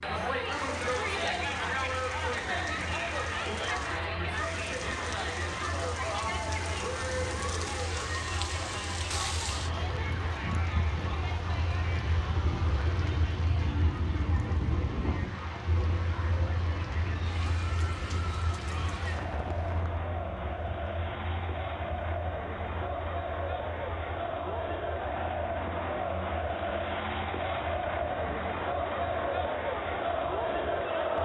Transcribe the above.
(no speech)